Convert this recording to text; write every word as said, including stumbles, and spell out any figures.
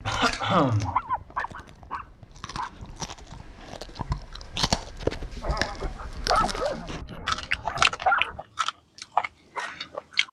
(no speech)